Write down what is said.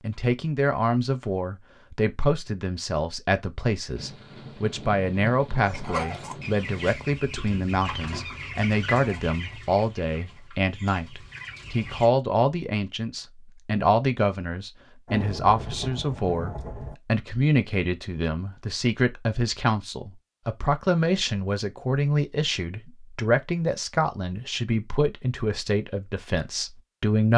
and taking their arms of war, they posted themselves at the places, which by a narrow pathway led directly between the mountains, and they guarded them all day and night. He called all the ancients, and all the governors, and his officers of war, and communicated to them the secret of his counsel. A proclamation was accordingly issued, directing that Scotland should be put into a state of defence, doing